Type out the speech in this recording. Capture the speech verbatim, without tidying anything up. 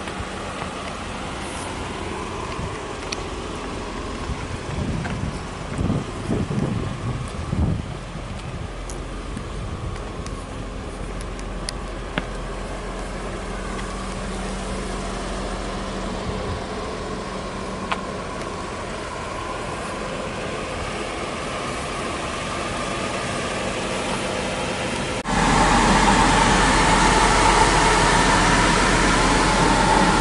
(no speech)